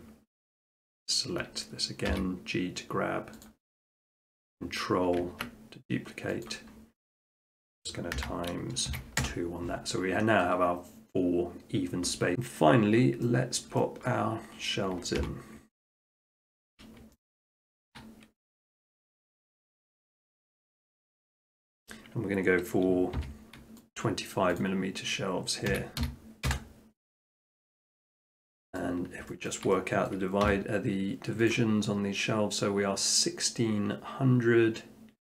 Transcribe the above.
select this again, G to grab, Control to duplicate. It's going to times 2 on that. So we now have our 4 even space. And finally, let's pop our shelves in. And we're going to go for 25mm shelves here. And if we just work out the divisions on these shelves, so we are 1600